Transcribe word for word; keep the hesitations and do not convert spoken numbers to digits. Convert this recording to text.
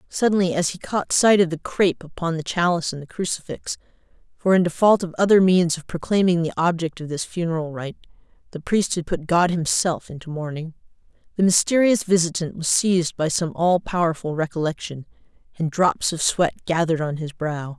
Suddenly, as he caught sight of the crape upon the chalice and the crucifix, for in default of other means of proclaiming the object of this funeral rite, the priest had put God himself into mourning, the mysterious visitant was seized by some all-powerful recollection, and drops of sweat gathered on his brow.